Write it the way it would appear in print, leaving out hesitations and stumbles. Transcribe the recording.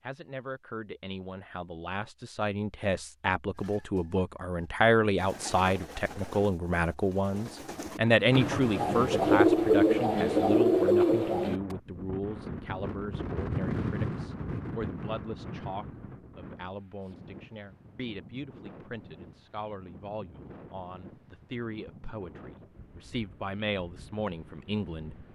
Has it never occurred to anyone how the last deciding tests applicable to a book are entirely outside of technical and grammatical ones, and that any truly first-class production has little or nothing to do with the rules and calibers of ordinary critics, or the bloodless chalk of Allibon's dictionary? Read a beautifully printed and scholarly volume on The Theory of Poetry, received by mail this morning from England,